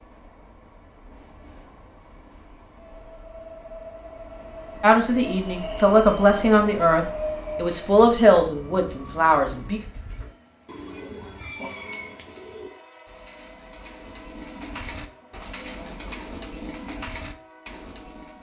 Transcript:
Shadows of the evening fell like a blessing on the earth. It was full of hills and woods and flowers and beauty.